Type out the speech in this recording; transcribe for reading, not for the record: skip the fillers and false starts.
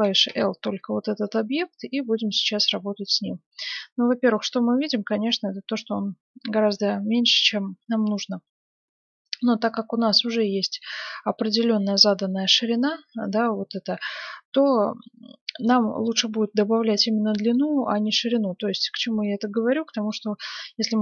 клавишей L только вот этот объект и будем сейчас работать с ним. Ну, во-первых, что мы видим, конечно, это то, что он гораздо меньше, чем нам нужно. Но так как у нас уже есть определенная заданная ширина, да, вот это, то нам лучше будет добавлять именно длину, а не ширину. То есть, к чему я это говорю? К тому, что если мы